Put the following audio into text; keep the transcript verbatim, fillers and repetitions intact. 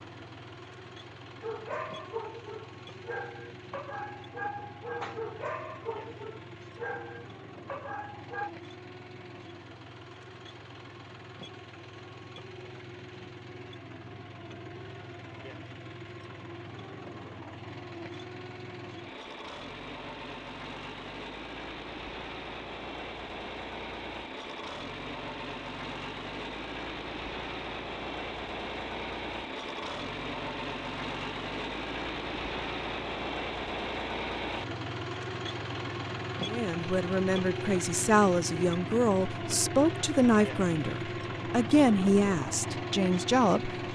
Who had remembered Crazy Sal as a young girl, spoke to the knife grinder. Again he asked. James Jalop